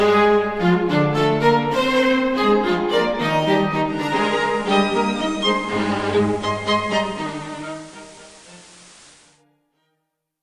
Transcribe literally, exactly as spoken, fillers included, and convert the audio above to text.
(no speech)